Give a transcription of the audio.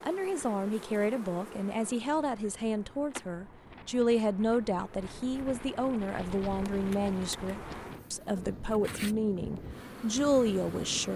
Under his arm he carried a book, and as he held out his hand towards her, Julia had no doubt that he was the owner of the wandering manuscripts of the poet's meaning. Julia was sure.